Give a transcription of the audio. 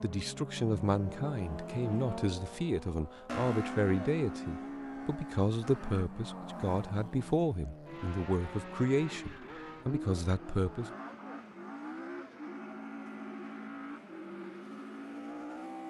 The destruction of mankind came not as the fiat of an arbitrary deity, but because of the purpose which God had before him in the work of creation, and because that purpose